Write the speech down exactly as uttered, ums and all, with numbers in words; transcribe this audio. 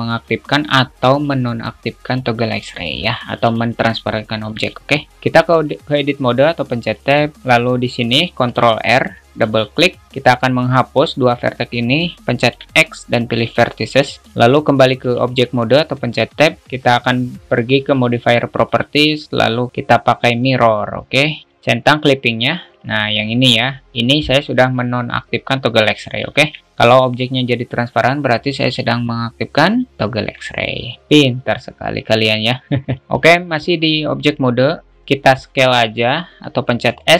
mengaktifkan atau menonaktifkan toggle X-ray ya, atau mentransparankan objek. Oke, kita ke, ke edit mode atau pencet tab, lalu di sini Ctrl R, double klik, kita akan menghapus dua vertex ini, pencet X dan pilih vertices, lalu kembali ke objek mode atau pencet tab, kita akan pergi ke modifier properties, lalu kita pakai mirror. Oke, centang clippingnya. Nah, yang ini ya, ini saya sudah menonaktifkan toggle X-ray. Oke, kalau objeknya jadi transparan berarti saya sedang mengaktifkan toggle X-ray. Pintar sekali kalian ya. Oke, masih di objek mode, kita scale aja atau pencet S